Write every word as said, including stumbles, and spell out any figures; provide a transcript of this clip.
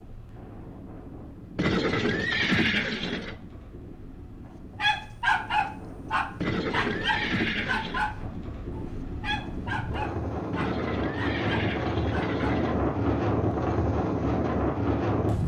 (no speech)